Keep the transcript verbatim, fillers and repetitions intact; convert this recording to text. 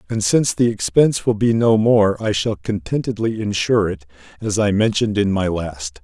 And since the expense will be no more, I shall contentedly insure it, as I mentioned in my last.